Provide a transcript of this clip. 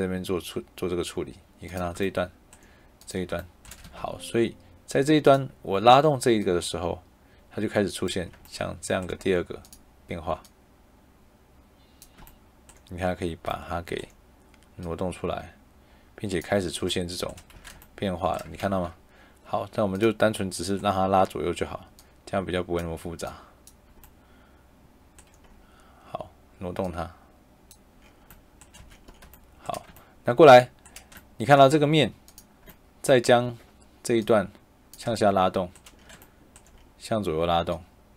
这边做这个处理，你看到这一段，好，所以在这一端我拉动这一个的时候，它就开始出现像这样的第二个变化。你看，可以把它给挪动出来，并且开始出现这种变化了，你看到吗？好，那我们就单纯只是让它拉左右就好，这样比较不会那么复杂。好，挪动它。好，那过来，你看到这个面，再将这一段向下拉动，向左右拉动，